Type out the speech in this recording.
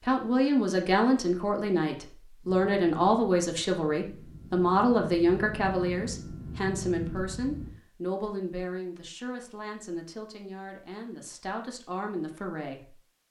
Count William was a gallant and courtly knight, learned in all the ways of chivalry, the model of the younger cavaliers, handsome in person, noble in bearing, the surest lance in the tilting yard, and the stoutest arm in the foray.